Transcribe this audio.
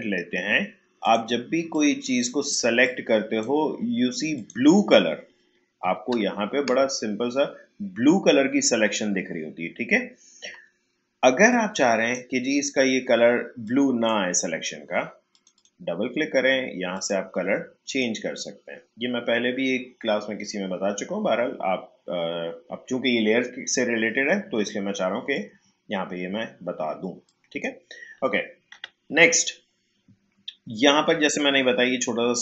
लेते हैं। आप जब भी कोई चीज को सेलेक्ट करते हो यू सी ब्लू कलर, आपको यहाँ पे बड़ा सिंपल सा ब्लू कलर की सिलेक्शन दिख रही होती है, ठीक है। अगर आप चाह रहे हैं कि जी इसका ये कलर ब्लू ना आए सिलेक्शन का, डबल क्लिक करें, यहाँ से आप कलर चेंज कर सकते हैं। ये मैं पहले भी एक क्लास में किसी में बता चुका हूँ। बहरहाल आप अब चूंकि ये लेयर से रिलेटेड है तो इसलिए मैं चाह रहा हूँ कि यहाँ पे ये मैं बता दूं, ठीक है। ओके, नेक्स्ट यहाँ पर जैसे मैंने बताया ये छोटा सा